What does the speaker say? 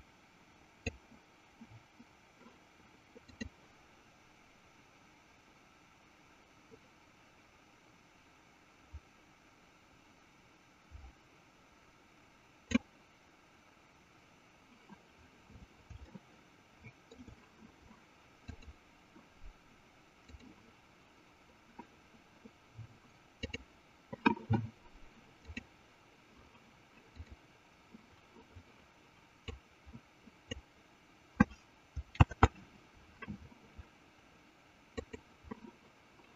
(no speech)